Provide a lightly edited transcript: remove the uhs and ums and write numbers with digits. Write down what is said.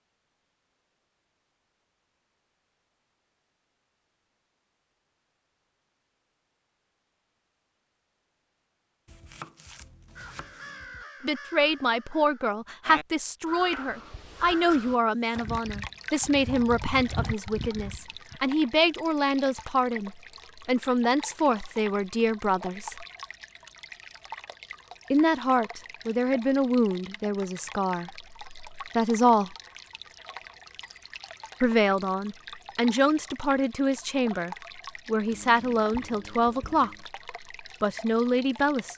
Betrayed my poor girl, hath destroyed her. I know you are a man of honor. This made him repent of his wickedness, and he begged Orlando's pardon, and from thenceforth they were dear brothers. In that heart, where there had been a wound, there was a scar. That is all. Prevailed on, and Jones departed to his chamber, where he sat alone till 12 o'clock, but no Lady Bellis